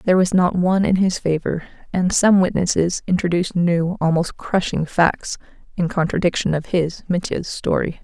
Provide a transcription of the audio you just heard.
There was not one in his favor, and some witnesses introduced new, almost crushing facts in contradiction of his, Mitya's, story.